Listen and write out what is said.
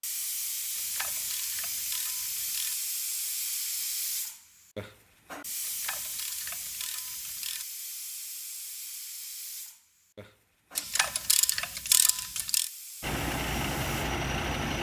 (no speech)